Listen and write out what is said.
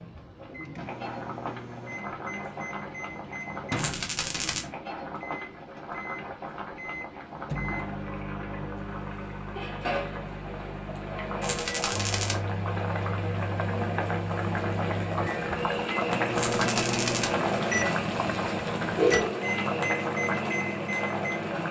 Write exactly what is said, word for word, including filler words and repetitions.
(no speech)